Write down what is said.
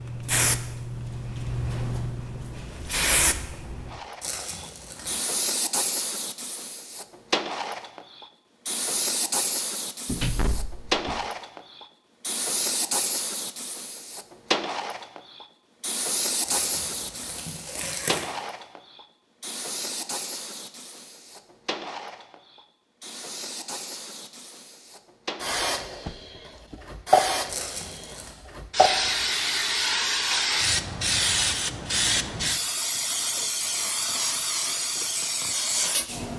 (no speech)